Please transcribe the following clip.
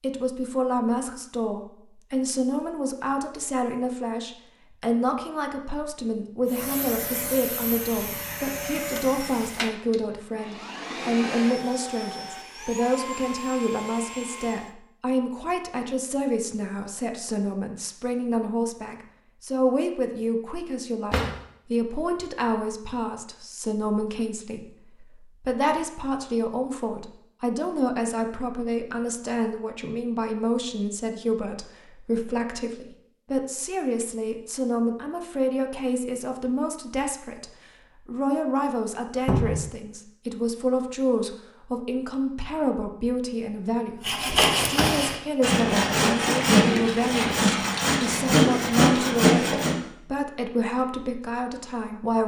It was before La Masque's door, and Sir Norman was out of the cellar in a flash, and knocking like a postman with the handle of his whip on the door. But keep the door fast, my good old friend, and admit no strangers, but those who can tell you La Masque is dead. I am quite at your service now, said Sir Norman, springing on horseback, so away with you quick as you like. The appointed hours passed, Sir Norman Kingsley. But that is partly your own fault. I don't know as I properly understand what you mean by emotion, said Hubert, reflectively. But seriously, Sir Norman, I'm afraid your case is of the most desperate. Royal rivals are dangerous things. It was full of jewels, of incomparable beauty and value. Still as careless about your values. The sum not known to the record, but it will help to beguile the time while